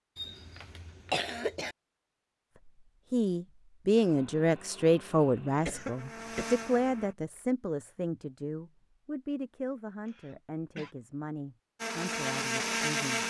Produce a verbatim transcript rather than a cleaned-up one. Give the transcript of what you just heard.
He, being a direct, straightforward rascal, declared that the simplest thing to do would be to kill the hunter and take his money. Hunter out of his prison.